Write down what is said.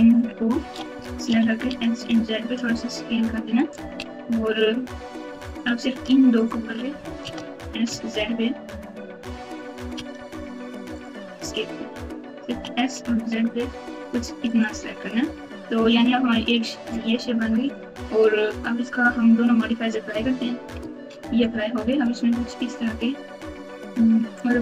को सिलेक्ट करके x and Z पे थोड़ा सा स्केल कर देना और अब सिर्फ इन दो को कर ले एस जेड पे स्केल, सिर्फ एस और जेड पे कुछ इतना सेलेक्ट करना। तो यानी अब हमारी एक ये शेप बन गई और अब इसका हम दोनों मॉडिफायर्स अप्लाई करते हैं। ये अप्लाई हो गए। हम इसमें कुछ इस तरह के